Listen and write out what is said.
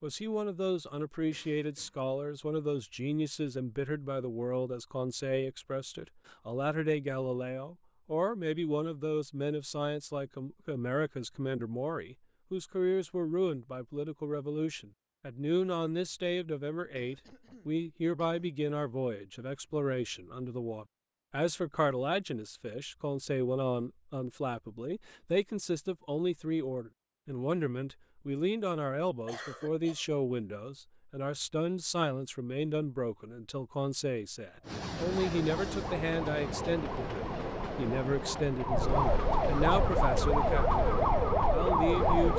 Was he one of those unappreciated scholars, one of those geniuses embittered by the world, as Conseil expressed it, a latter-day Galileo? Or maybe one of those men of science like America's Commander Maury, whose careers were ruined by political revolution? At noon on this day of November 8, we hereby begin our voyage of exploration under the water. As for cartilaginous fish, Conseil went on unflappably, they consist of only 3 orders. In wonderment, we leaned on our elbows before these show windows, and our stunned silence remained unbroken until Conseil said, "Only he never took the hand I extended to him. He never extended his own. And now, Professor," the captain added, "I'll leave you